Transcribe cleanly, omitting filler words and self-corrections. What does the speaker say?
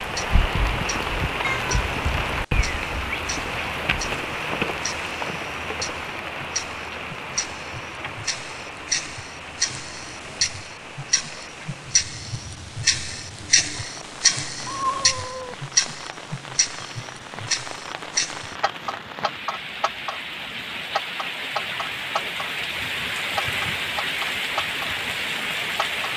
(no speech)